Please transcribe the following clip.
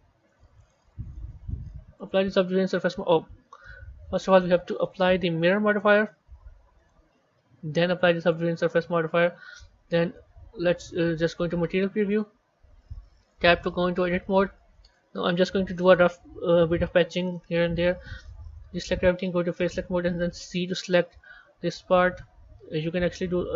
Apply the subdivision surface. Oh, first of all, we have to apply the mirror modifier, then apply the subdivision surface modifier. Then let's just go into material preview, tap to go into edit mode. Now I'm just going to do a rough bit of patching here and there. You select everything, go to face select mode, and then C to select this part. You can actually do